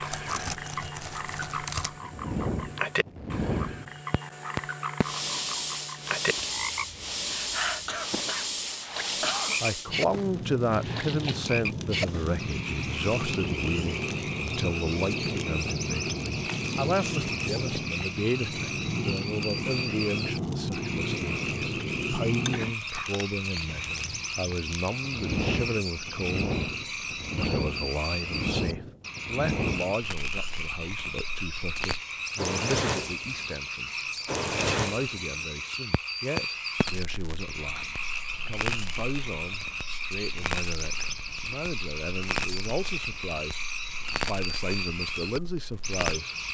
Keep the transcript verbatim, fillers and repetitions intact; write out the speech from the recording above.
I did. I did. I clung to that heaven-sent bit of wreckage, exhausted and weary, until the light began to beckon me. I left Mister Jameson in the Gate of Time, going over every inch of the circular staircase, pining, probing and measuring. I was numbed and shivering with cold, but I was alive and safe. I left the lodge and was up to the house about two thirty. I was Missus at the east entrance. She came out again very soon. Yet, there she was at last, coming bows on, straight in my direction. The manager evidently was also surprised, by the signs of Mister Lindsay's surprise.